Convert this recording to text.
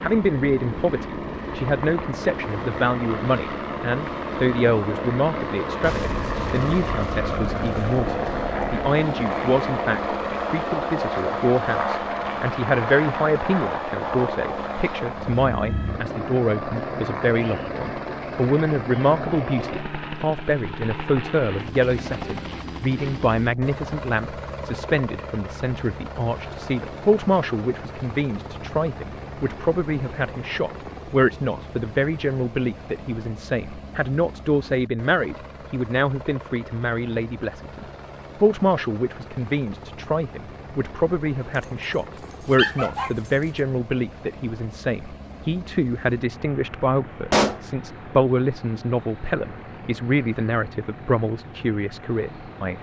Having been reared in poverty, she had no conception of the value of money, and, though the Earl was remarkably extravagant, the new Countess was even more so. The Iron Duke was, in fact, a frequent visitor at Gore House, and he had a very high opinion of Count D'Orsay. The picture, to my eye, as the door opened, was a very lovely one. A woman of remarkable beauty, half buried in a fauteuil of yellow satin, reading by a magnificent lamp suspended from the centre of the arched ceiling. The court-martial which was convened to try him would probably have had him shot, were it not for the very general belief that he was insane. Had not D'Orsay been married, he would now have been free to marry Lady Blessington. The court-martial which was convened to try him would probably have had him shot, were it not for the very general belief that he was insane. He, too, had a distinguished biographer, since Bulwer Lytton's novel Pelham is really the narrative of Brummell's curious career.